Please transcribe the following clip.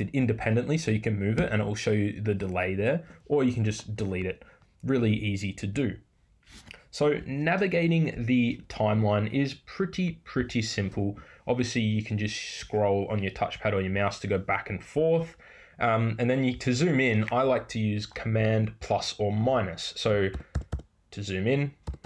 independently so you can move it and it will show you the delay there, or you can just delete it. Really easy to do. So navigating the timeline is pretty simple. Obviously you can just scroll on your touchpad or your mouse to go back and forth. And then to zoom in, I like to use Command plus or minus. So to zoom in,